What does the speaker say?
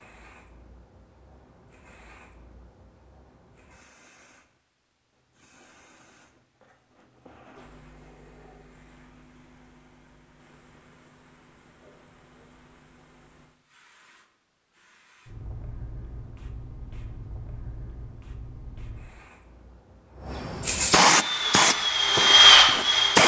(no speech)